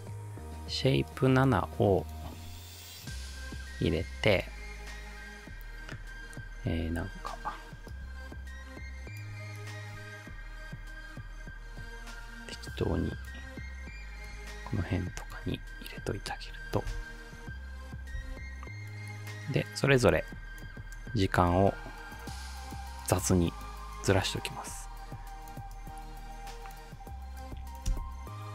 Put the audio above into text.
シェイプ7を入れて、なんか適当にこの辺とかに入れといてあげると、でそれぞれ時間を雑にずらしておきます。